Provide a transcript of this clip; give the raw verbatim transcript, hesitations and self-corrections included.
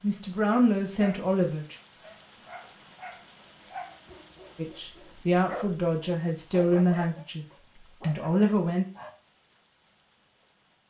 Mister Brownlow sent Oliver to which the Outfit Dodger had stolen the handkerchief, and Oliver went